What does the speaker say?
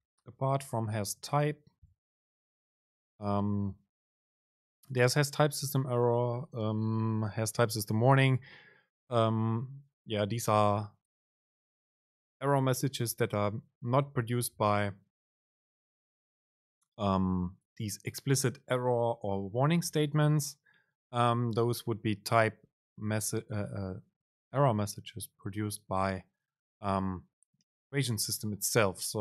apart from has type. There's has type system error, has type system warning. Yeah, these are error messages that are not produced by these explicit error or warning statements. Those would be type error messages produced by equation system itself. So